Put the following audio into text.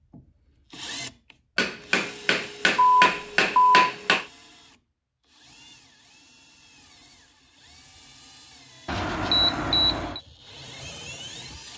(no speech)